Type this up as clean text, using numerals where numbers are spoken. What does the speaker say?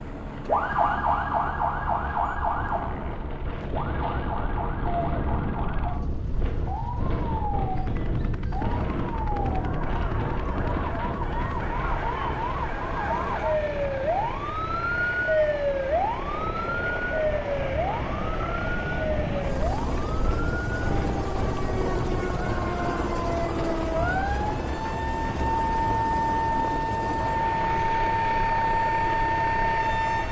(no speech)